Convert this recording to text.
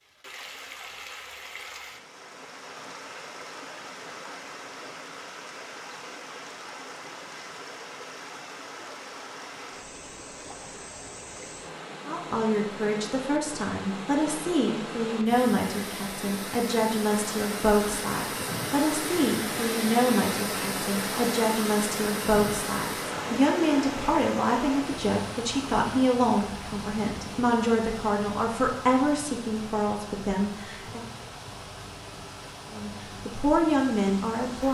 All your courage the first time. Let us see, for you know, my dear captain, a judge must hear both sides. Let us see, for you know, my dear captain, a judge must hear both sides. The young man departed, laughing at the joke which he thought he alone could comprehend. Monsieur the Cardinal are forever seeking quarrels with them. The poor young men are